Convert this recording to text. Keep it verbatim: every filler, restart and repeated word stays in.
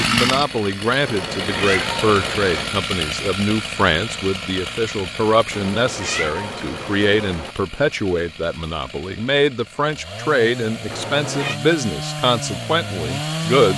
monopoly granted to the great fur trade companies of New France with the official corruption necessary to create and perpetuate that monopoly made the French trade an expensive business. Consequently, goods